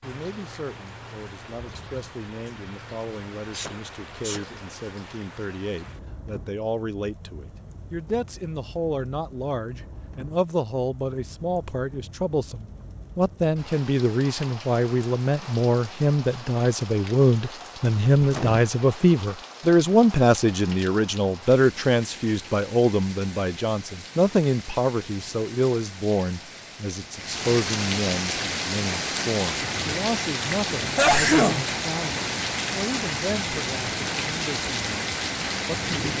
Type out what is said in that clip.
We may be certain, though it is not expressly named in the following letters to Mr. Cave in 1738, that they all relate to it. Your debts in the whole are not large, and of the whole but a small part is troublesome. What then can be the reason why we lament more him that dies of a wound than him that dies of a fever? There is one passage in the original better transfused by Oldham than by Johnson. Nothing in poverty so ill is borne as its exposing men of many forms. The loss is nothing, or even then perhaps it's understandable. What can be